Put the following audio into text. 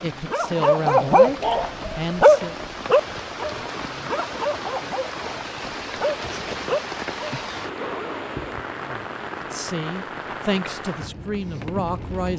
It could sail around the lake and see, thanks to the screen of rock rising